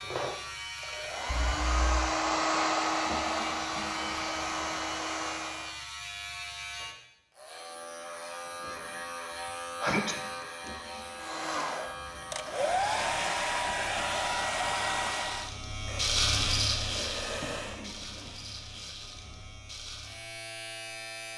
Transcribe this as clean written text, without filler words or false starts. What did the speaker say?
(no speech)